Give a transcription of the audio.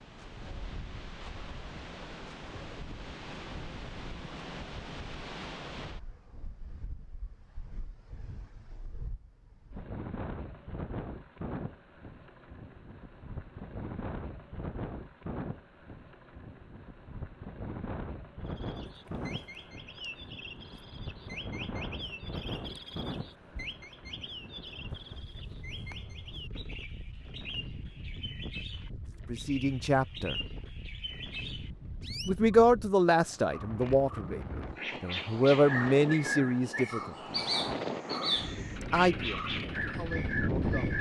Preceding chapter. With regard to the last item, the water vapor, there are, however, many serious difficulties.